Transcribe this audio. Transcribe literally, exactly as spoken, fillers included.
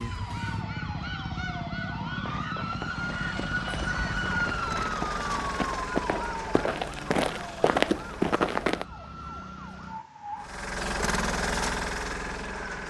(no speech)